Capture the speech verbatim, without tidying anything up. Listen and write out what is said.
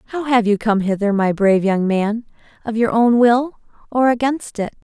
How have you come hither, my brave young man? Of your own will, or against it?